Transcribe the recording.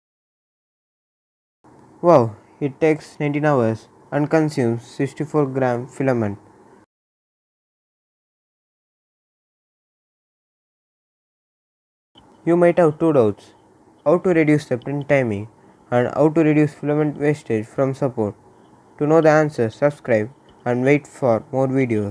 Wow, it takes 19 hours and consumes 64-gram filament. You might have two doubts: how to reduce the print timing and how to reduce filament wastage from support. To know the answer, subscribe and wait for more videos.